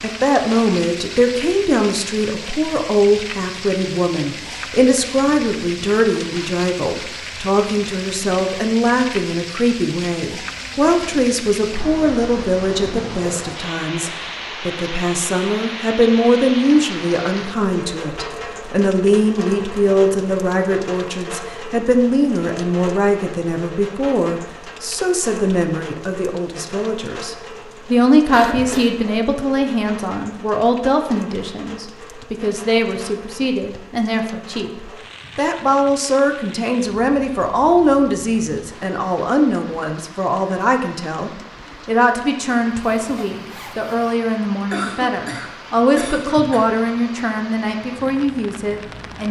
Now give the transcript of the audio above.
At that moment, there came down the street a poor old half-witted woman, indescribably dirty and bedraggled, talking to herself and laughing in a creepy way. Wildtrees was a poor little village at the best of times, but the past summer had been more than usually unkind to it, and the lean wheat fields and the ragged orchards had been leaner and more ragged than ever before, so said the memory of the oldest villagers. The only copies he had been able to lay hands on were old Delphin editions, because they were superseded and therefore cheap. That bottle, sir, contains a remedy for all known diseases, and all unknown ones, for all that I can tell. It ought to be churned twice a week, the earlier in the morning the better. Always put cold water in your churn the night before you use it,